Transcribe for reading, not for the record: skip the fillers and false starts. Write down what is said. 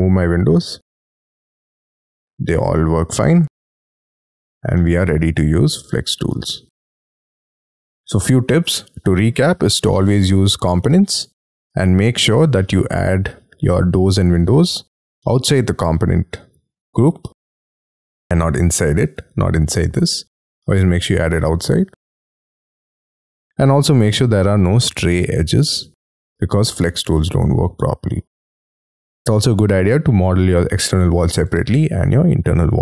move my windows. They all work fine. And we are ready to use Flex tools. So few tips to recap is to always use components and make sure that you add your doors and windows outside the component group and not inside it, not inside this. Always make sure you add it outside. And also make sure there are no stray edges because Flex tools don't work properly. It's also a good idea to model your external wall separately and your internal wall